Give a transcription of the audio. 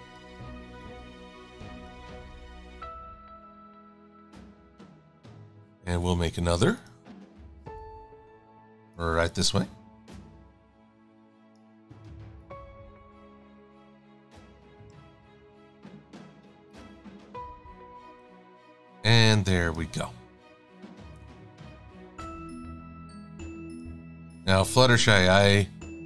And we'll make another right this way. And there we go. Now, Fluttershy,